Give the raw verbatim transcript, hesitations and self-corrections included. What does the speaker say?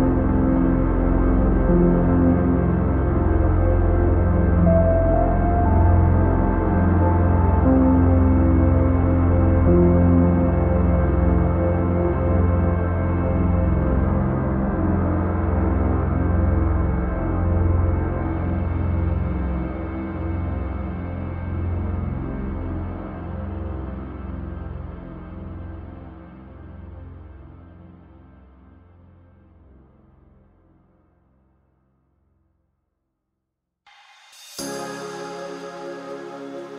(no speech)